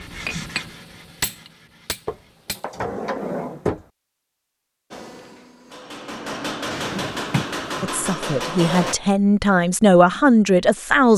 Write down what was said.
It suffered. He had 10 times, no, 100, 1,000